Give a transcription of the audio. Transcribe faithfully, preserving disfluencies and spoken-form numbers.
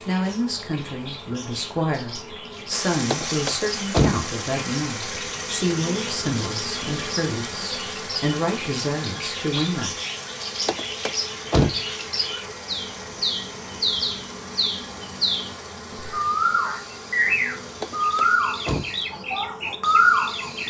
Now in this country lived a squire, son to a certain Count of Bagnols. She made cymbals and courteous, and right desirous to win them.